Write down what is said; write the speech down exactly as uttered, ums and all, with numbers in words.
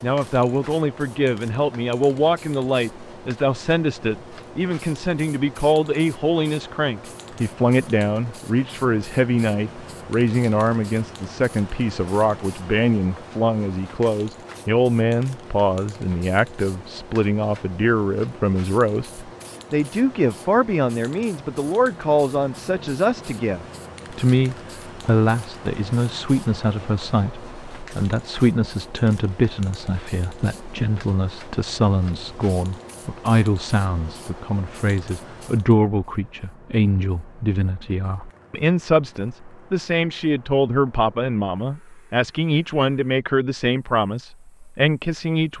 Now if thou wilt only forgive and help me, I will walk in the light as thou sendest it, even consenting to be called a holiness crank." He flung it down, reached for his heavy knife, raising an arm against the second piece of rock which Banyan flung as he closed. The old man paused in the act of splitting off a deer rib from his roast. "They do give far beyond their means, but the Lord calls on such as us to give. To me, alas, there is no sweetness out of her sight, and that sweetness has turned to bitterness, I fear, that gentleness to sullen scorn. What idle sounds, the common phrases, adorable creature, angel, divinity are." In substance, the same she had told her papa and mamma, asking each one to make her the same promise, and kissing each